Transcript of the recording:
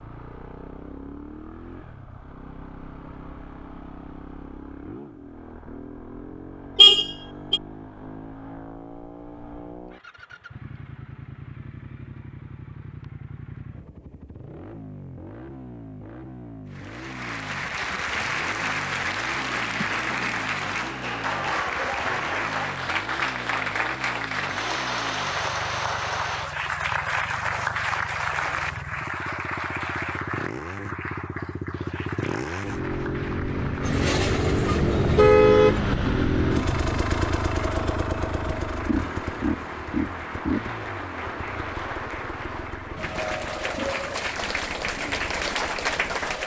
(no speech)